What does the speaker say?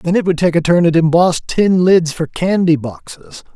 then it would take a turn at embossed tin lids for candy boxes,